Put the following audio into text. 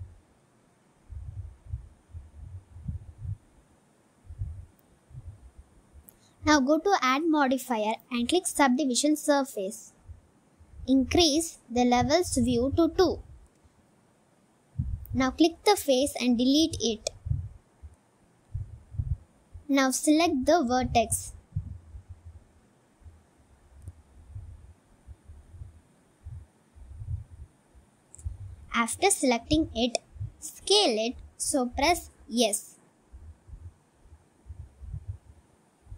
Now go to Add Modifier and click Subdivision Surface. Increase the levels view to 2. Now click the face and delete it. Now select the vertex. After selecting it, scale it, so press yes.